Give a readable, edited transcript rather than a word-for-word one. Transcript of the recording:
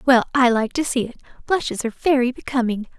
Well, I like to see it. Blushes are very becoming.